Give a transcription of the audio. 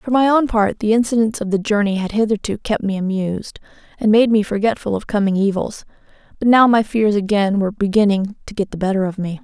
For my own part, the incidents of the journey had hitherto kept me amused, and made me forgetful of coming evils, but now my fears again were beginning to get the better of me.